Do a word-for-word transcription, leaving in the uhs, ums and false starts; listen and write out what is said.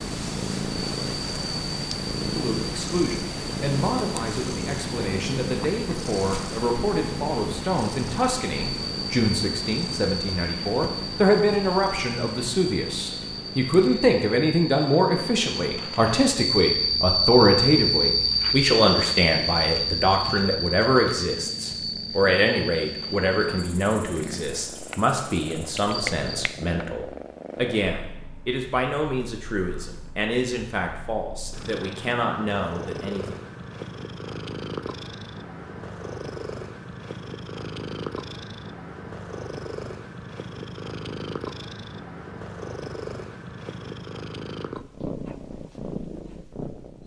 Exclusion, and modifies it with the explanation that the day before a reported fall of stones in Tuscany, June sixteenth, seventeen ninety-four, there had been an eruption of Vesuvius. You couldn't think of anything done more efficiently, artistically, authoritatively. We shall understand by it the doctrine that whatever exists, or at any rate, whatever can be known to exist, must be in some sense mental. Again, it is by no means a truism, and is in fact false, that we cannot know that anything